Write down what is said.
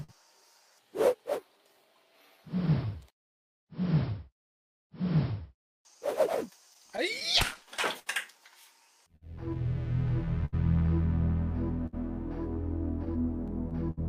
(no speech)